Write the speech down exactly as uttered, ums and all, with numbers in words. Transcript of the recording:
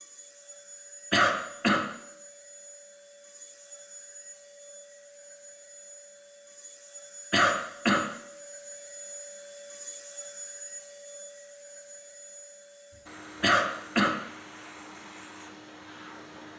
(no speech)